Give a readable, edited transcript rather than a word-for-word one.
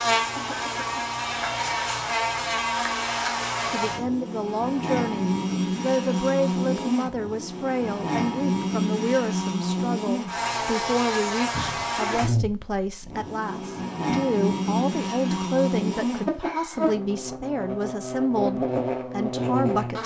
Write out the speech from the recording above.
To the end of the long journey, though the brave little mother was frail and weak from the wearisome struggle, before we reached a resting place at last. All the old clothing that could possibly be spared was assembled, and tar buckets